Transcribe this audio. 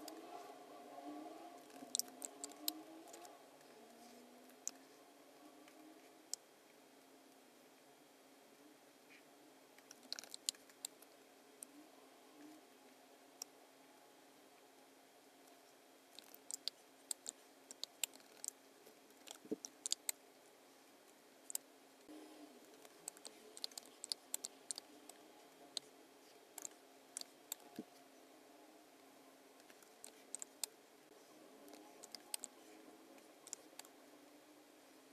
(no speech)